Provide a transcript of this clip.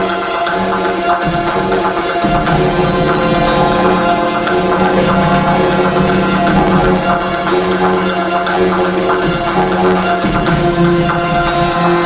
(no speech)